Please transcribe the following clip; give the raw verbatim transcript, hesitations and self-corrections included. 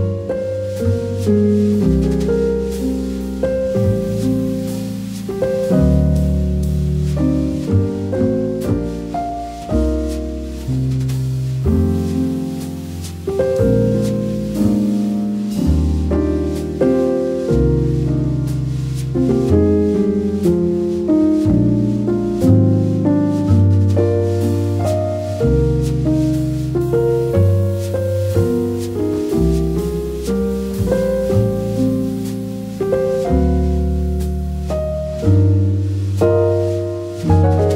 (no speech)